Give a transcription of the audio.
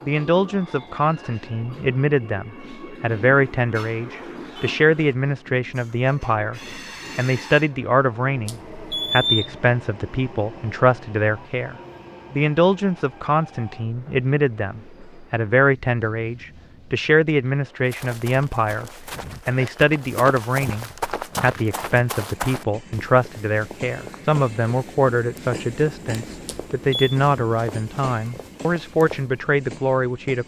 The indulgence of Constantine admitted them, at a very tender age, to share the administration of the empire, and they studied the art of reigning, at the expense of the people entrusted to their care. The indulgence of Constantine admitted them, at a very tender age, to share the administration of the empire, and they studied the art of reigning, at the expense of the people entrusted to their care. Some of them were quartered at such a distance that they did not arrive in time, or his fortune betrayed the glory which he had